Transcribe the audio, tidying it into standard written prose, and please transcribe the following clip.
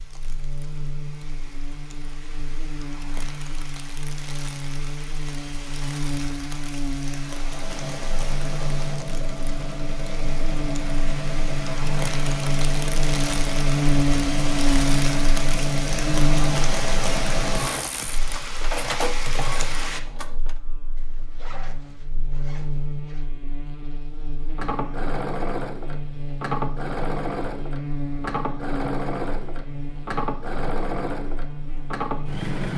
(no speech)